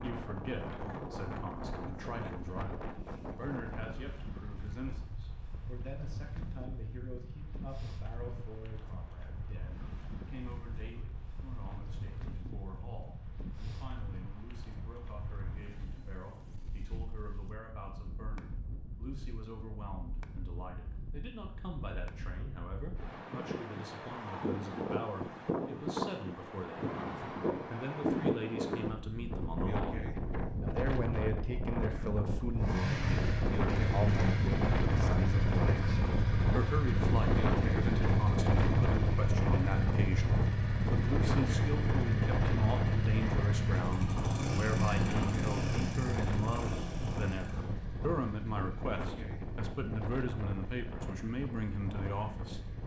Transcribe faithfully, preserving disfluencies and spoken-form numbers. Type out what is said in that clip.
"You forget," said Conniston, a trifle dryly. "Bernard has yet to prove his innocence." For then a second time the heroes heaped up a barrow for a comrade dead, who came over daily, or almost daily, to Boar Hall; and finally, when Lucy broke off her engagement to Beryl, he told her of the whereabouts of Bernard. Lucy was overwhelmed and delighted. They did not come by that train, however, much to the disappointment of Elizabeth Bower. It was seven before they arrived, and then the three ladies came out to meet them on the hall. Okay. And there, when they had taken their fill of food and drink, all men agreed to the sons of knights. Her hurried flight prevented Conniston from putting the question on that occasion, but Lucy skillfully kept him off the dangerous ground, whereby he fell deeper in love than ever. Durham, at my request, has put an advertisement in the papers which may bring him to the office.